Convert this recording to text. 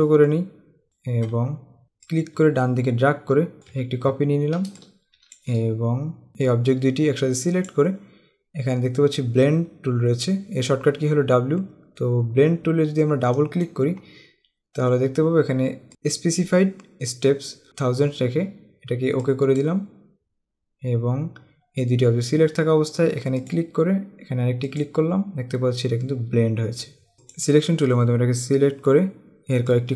করে নিই এবং ক্লিক করে ডান দিকে ড্র্যাগ করে একটি কপি নিয়ে নিলাম এবং এই অবজেক্ট দুইটি একসাথে সিলেক্ট করে এখানে দেখতে পাচ্ছি ব্লেন্ড টুল রয়েছে। এই শর্টকাট কি হলো W। তো ব্লেন্ড টুলে যদি আমরা ডাবল ক্লিক করি তাহলে দেখতে পাবো এখানে স্পেসিফাইড স্টেপস 1000 রেখে এটাকে ওকে করে দিলাম এবং এই দুটি অবজেক্ট সিলেক্ট থাকা অবস্থায় এখানে ক্লিক করে এখানে আরেকটি ক্লিক করলাম, দেখতে পাচ্ছি এটা কিন্তু ব্লেন্ড হয়েছে। সিলেকশন টুলের মাধ্যমে এটাকে সিলেক্ট করে এর কয়েকটি